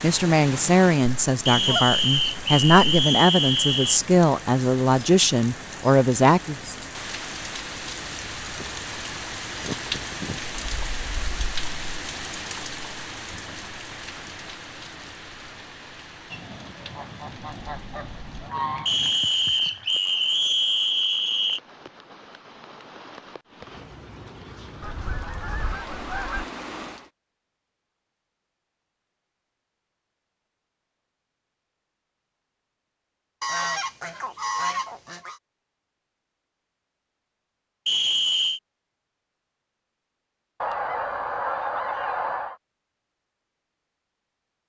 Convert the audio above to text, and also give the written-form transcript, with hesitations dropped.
Mr. Mangasarian, says Dr. Barton, has not given evidence of his skill as a logician or of his accuracy.